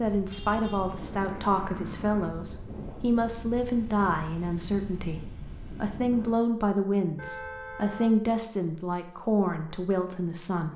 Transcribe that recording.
that in spite of all the stout talk of his fellows, he must live and die in uncertainty, a thing blown by the winds, a thing destined like corn to wilt in the sun.